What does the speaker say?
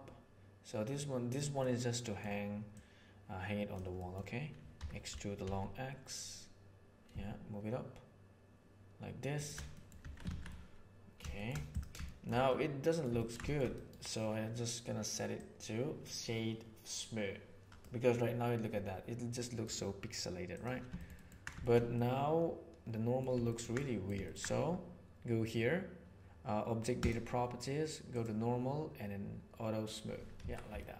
So this one is just to hang it on the wall. Okay, extrude along X. Yeah, move it up like this. Okay, now it doesn't look good, so I'm just gonna set it to shade smooth, because right now look at that, it just looks so pixelated, right? But now the normal looks really weird. So go here, object data properties, go to normal, and then auto smooth. Yeah, like that.